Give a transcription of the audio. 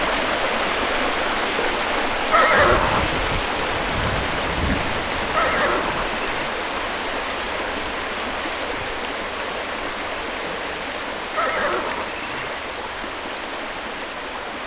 (no speech)